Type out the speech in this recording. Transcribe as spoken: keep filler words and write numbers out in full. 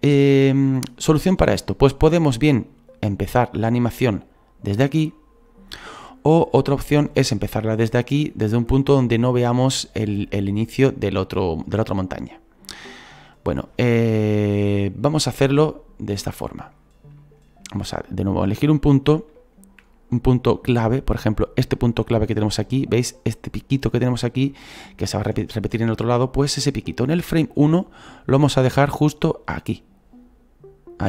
Eh, solución para esto, pues podemos bien empezar la animación desde aquí, o otra opción es empezarla desde aquí, desde un punto donde no veamos el, el inicio del otro, de la otra montaña. Bueno, eh, vamos a hacerlo de esta forma. Vamos a de nuevo elegir un punto, un punto clave, por ejemplo, este punto clave que tenemos aquí, ¿veis? Este piquito que tenemos aquí, que se va a repetir en el otro lado, pues ese piquito en el frame uno lo vamos a dejar justo aquí.